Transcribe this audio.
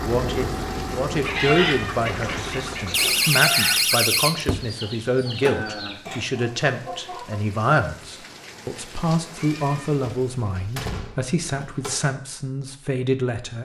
What if, goaded by her persistence, maddened by the consciousness of his own guilt, he should attempt any violence? Thoughts passed through Arthur Lovell's mind as he sat with Sampson's faded letter